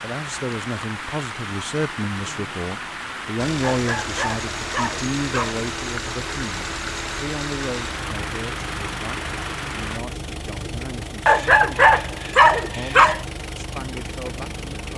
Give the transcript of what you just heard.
But as there was nothing positively certain in this report, the young warriors decided to continue their way towards the king, be on the road to Alberta with that, and march to John Anderson. Spaniard fell back from the